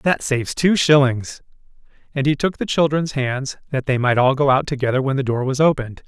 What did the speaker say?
That saves 2 shillings." And he took the children's hands, that they might all go out together when the door was opened.